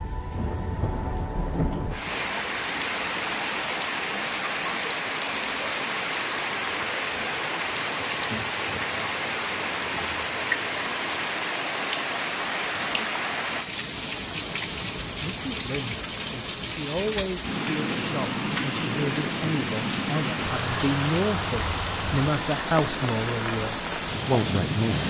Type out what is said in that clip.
She always feels shocked when she hears anyone ever have to be naughty, no matter how small they are. Won't let me.